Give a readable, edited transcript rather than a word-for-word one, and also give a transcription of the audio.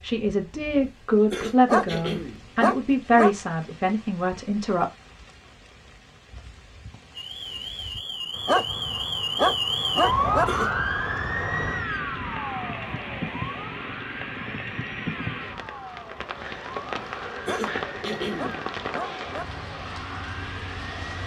She is a dear, good, clever girl, and it would be very sad if anything were to interrupt.